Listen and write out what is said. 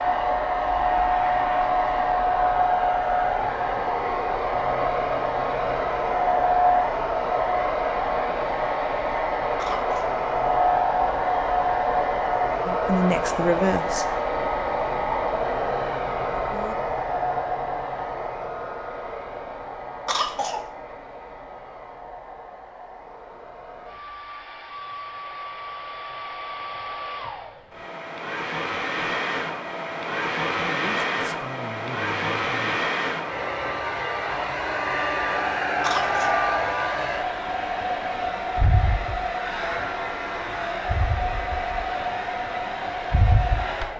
And then next the reverse.